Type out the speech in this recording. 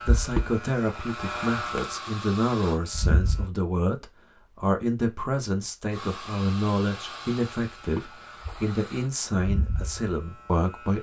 The psychotherapeutic methods, in the narrower sense of the word, are in the present state of our knowledge ineffective in the insane asylum work by